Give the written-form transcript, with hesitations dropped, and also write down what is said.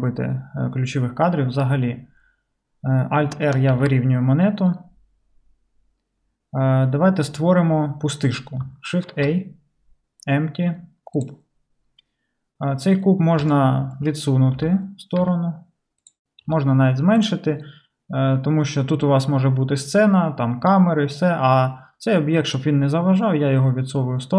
робити ключових кадрів взагалі. Alt-R я вирівнюю монету. Давайте створимо пустишку. Shift-A, Empty, куб. Цей куб можна відсунути в сторону, можна навіть зменшити, тому що тут у вас може бути сцена, там камери, все, а цей об'єкт, щоб він не заважав, я його відсовую в сторону.